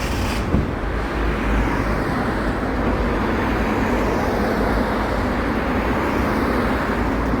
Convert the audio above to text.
(no speech)